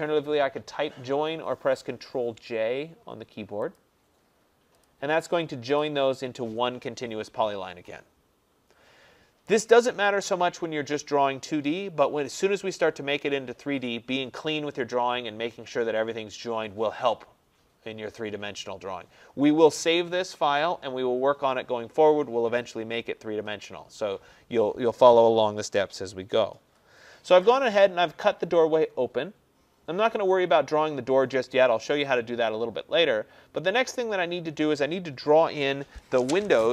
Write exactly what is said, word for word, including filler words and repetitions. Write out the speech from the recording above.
Alternatively, I could type join or press Control J on the keyboard. And that's going to join those into one continuous polyline again. This doesn't matter so much when you're just drawing two D, but when, as soon as we start to make it into three D, being clean with your drawing and making sure that everything's joined will help in your three-dimensional drawing. We will save this file and we will work on it going forward. We'll eventually make it three-dimensional. So you'll, you'll follow along the steps as we go. So I've gone ahead and I've cut the doorway open. I'm not going to worry about drawing the door just yet. I'll show you how to do that a little bit later. But the next thing that I need to do is I need to draw in the windows